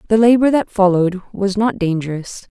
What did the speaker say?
The labor that followed was not dangerous.